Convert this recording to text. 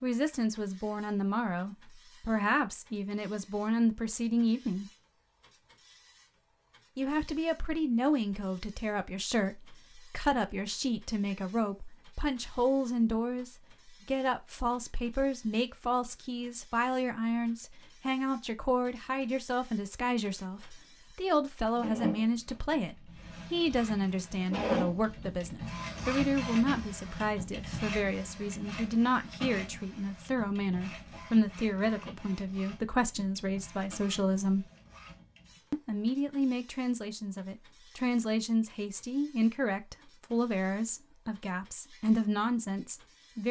Resistance was born on the morrow. Perhaps even it was born on the preceding evening. You have to be a pretty knowing cove to tear up your shirt, cut up your sheet to make a rope, punch holes in doors, get up false papers, make false keys, file your irons, hang out your cord, hide yourself, and disguise yourself. The old fellow hasn't managed to play it. He doesn't understand how to work the business. The reader will not be surprised if, for various reasons, we did not here treat in a thorough manner, from the theoretical point of view, the questions raised by socialism. Immediately make translations of it. Translations hasty, incorrect, full of errors, of gaps, and of nonsense,